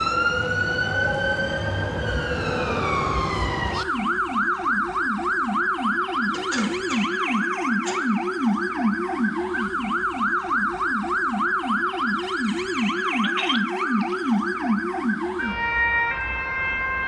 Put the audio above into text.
(no speech)